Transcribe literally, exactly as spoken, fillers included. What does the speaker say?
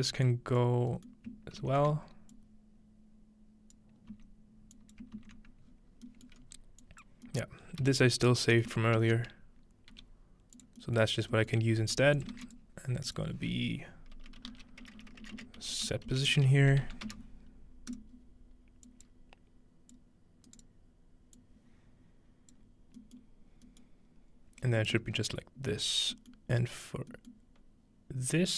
This can go as well. Yeah, this I still saved from earlier. So that's just what I can use instead. And that's going to be set position here. And then it should be just like this. And for this,